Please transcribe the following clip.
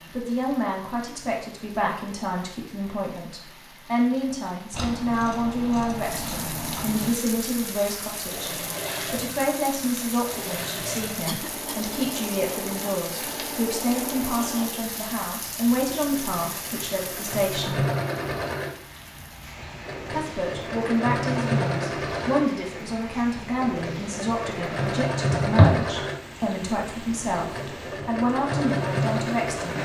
but the young man quite expected to be back in time to keep the appointment, and meantime he spent an hour wandering around Rexton in the vicinity of Rose Cottage, but afraid lest Mrs. Octagon should see him, and to keep Juliet within doors, he abstained from passing in front of the house and waited on the path which led to the station. Cuthbert, walking back to his rooms, wondered if it was on account of gambling that Mrs. Octagon objected to the marriage, came in touch with himself, and one afternoon went down to Rexton